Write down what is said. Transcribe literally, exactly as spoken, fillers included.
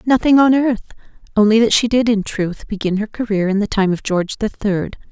Nothing on earth, only that she did in truth begin her career in the time of George the Third,